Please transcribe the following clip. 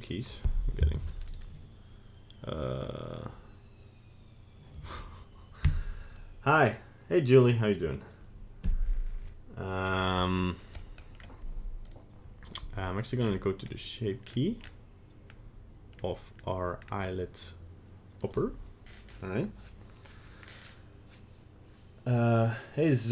keys I'm getting. Hi. Hey Julie, how you doing? I'm actually going to go to the shape key of our eyelet upper. All right. Hey